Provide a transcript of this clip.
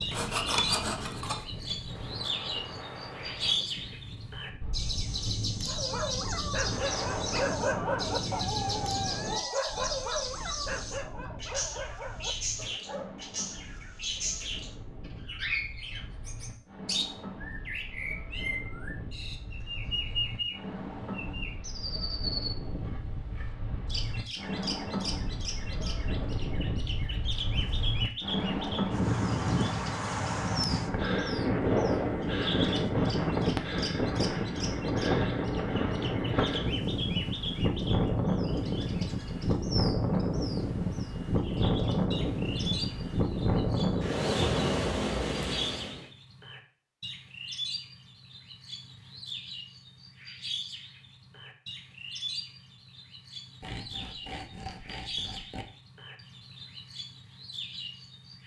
(no speech)